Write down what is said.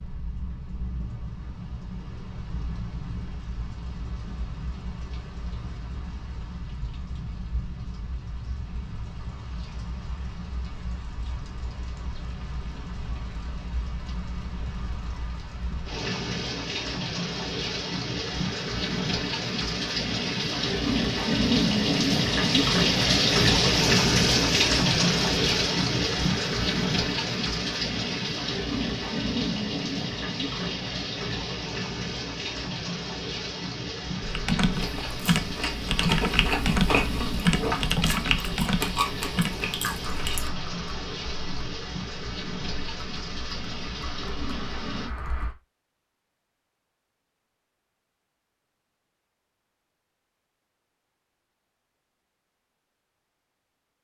(no speech)